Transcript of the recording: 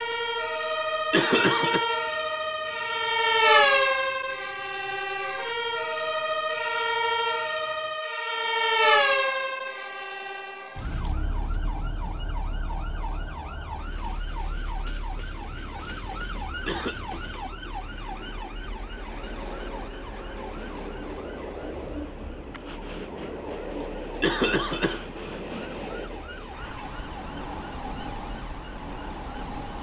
(no speech)